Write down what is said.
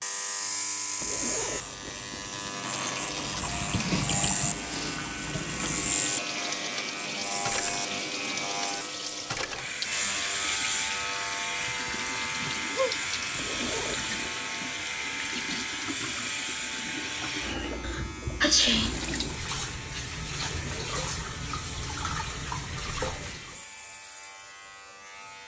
Achoo.